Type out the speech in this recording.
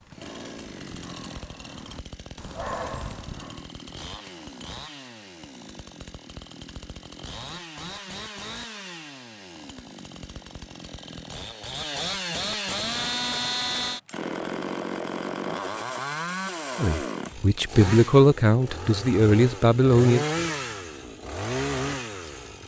Which biblical account does the earliest Babylonian